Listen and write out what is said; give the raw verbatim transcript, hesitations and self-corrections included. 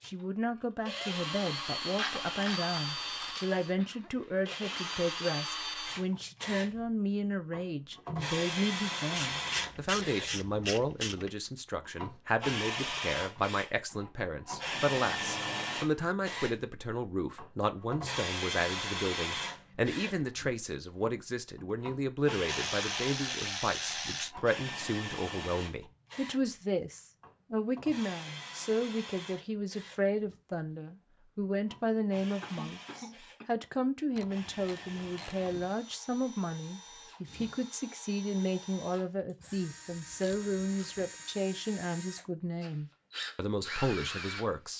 She would not go back to her bed, but walked up and down, till I ventured to urge her to take rest, when she turned on me in a rage, and bade me begone. The foundation of my moral and religious instruction had been laid with care by my excellent parents, but alas! from the time I quitted the paternal roof, not one stone was added to the building, and even the traces of what existed were nearly obliterated by the deluge of vice which threatened soon to overwhelm me. It was this: a wicked man, so wicked that he was afraid of thunder, who went by the name of Monks, had come to him and told him he would pay a large sum of money if he could succeed in making Oliver a thief, and so ruin his reputation and his good name. The most Polish of his works.